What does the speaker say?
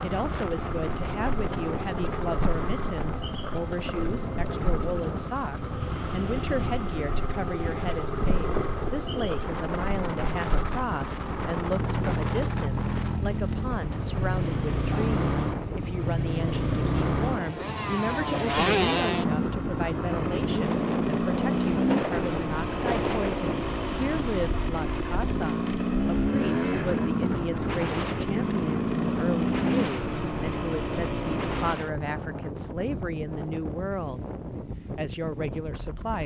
It also is good to have with you heavy gloves or mittens, overshoes, extra woolen socks, and winter headgear to cover your head and face. This lake is 1.5 miles across and looks from a distance like a pond surrounded with trees. If you run the engine to keep warm, remember to open the window enough to provide ventilation and protect you from carbon monoxide poisoning. Here lived Las Casas, a priest who was the Indians' greatest champion in the early days and who is said to be the father of African slavery in the New World. As your regular supply